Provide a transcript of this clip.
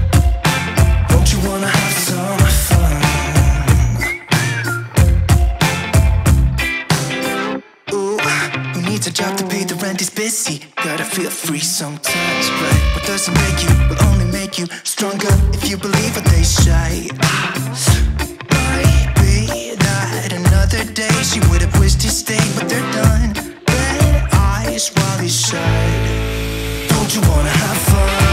Don't you wanna have some fun? Ooh, who needs a job to pay the rent is busy. Gotta feel free sometimes, right? What doesn't make you will only make you stronger if you believe what they say. Might be that another day she would have wished to stay, but they're done. Red eyes while he said, don't you wanna have fun?